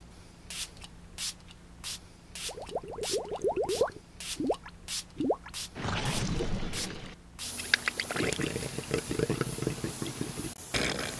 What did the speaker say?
(no speech)